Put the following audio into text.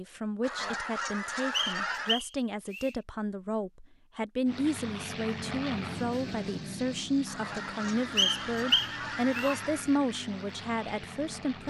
from which it had been taken, resting as it did upon the rope, had been easily swayed to and fro by the exertions of the carnivorous bird, and it was this motion which had at first impressed